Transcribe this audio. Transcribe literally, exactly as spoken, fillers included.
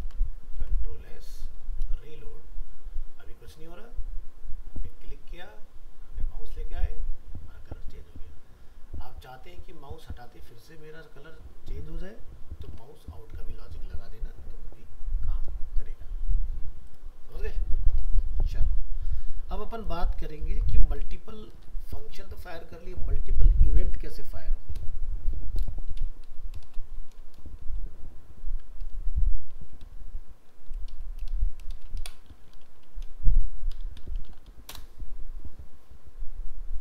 Control S, reload. अभी कुछ नहीं हो रहा, हमने क्लिक किया, हमने माउस लेके आए, हमारा कलर चेंज हो गया। आप चाहते हैं कि माउस हटाते फिर से मेरा कलर चेंज हो जाए, तो माउस आउट का भी लॉजिक लगा देना, तो भी काम करेगा। समझ गए? चलो अब अपन बात करेंगे कि मल्टीपल फंक्शन तो फायर कर लिए, मल्टीपल इवेंट कैसे फायर हो।